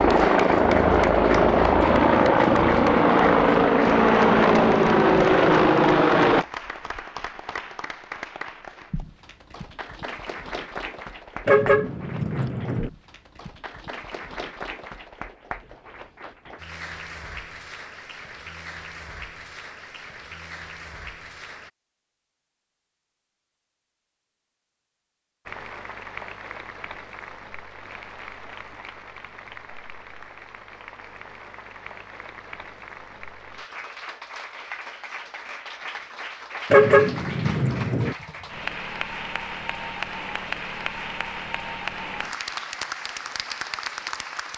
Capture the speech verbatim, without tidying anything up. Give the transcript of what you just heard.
(no speech)